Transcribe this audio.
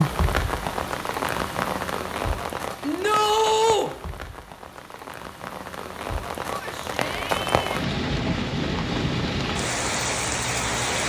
No!